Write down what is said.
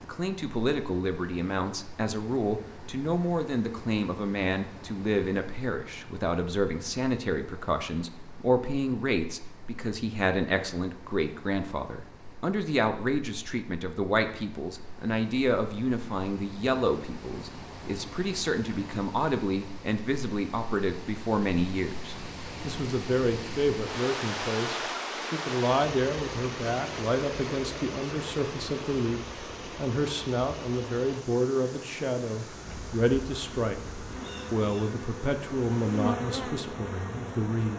claim to political liberty amounts, as a rule, to no more than the claim of a man to live in a parish without observing sanitary precautions or paying rates because he had an excellent great-grandfather. Under the outrageous treatment of the white peoples, an idea of unifying the yellow peoples is pretty certain to become audibly and visibly operative before many years. This was a very favorite lurking place. She could lie there with her back right up against the undersurface of the leak, and her snout on the very border of its shadow, ready to strike, well with the perpetual monotonous whispering of the reeds.